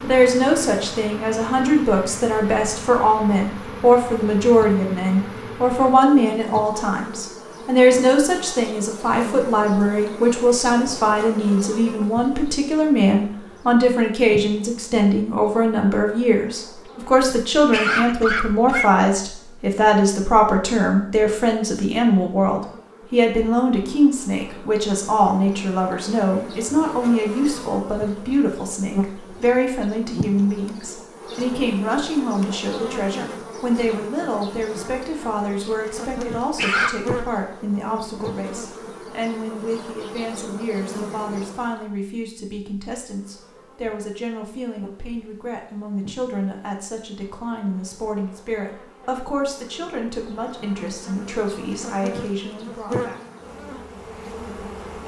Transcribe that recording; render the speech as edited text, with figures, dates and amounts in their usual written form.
There is no such thing as 100 books that are best for all men, or for the majority of men, or for one man at all times. And there is no such thing as a 5-foot library which will satisfy the needs of even one particular man on different occasions extending over a number of years. Of course, the children anthropomorphized, if that is the proper term, their friends of the animal world. He had been loaned a king snake, which, as all nature lovers know, is not only a useful but a beautiful snake, very friendly to human beings. And he came rushing home to show the treasure. When they were little, their respective fathers were expected also to take a part in the obstacle race. And when with the advance of years the fathers finally refused to be contestants, there was a general feeling of pained regret among the children at such a decline in the sporting spirit. Of course, the children took much interest in the trophies I occasionally brought back.